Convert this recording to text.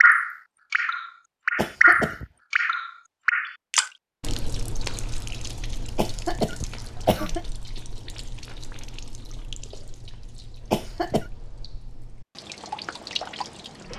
(no speech)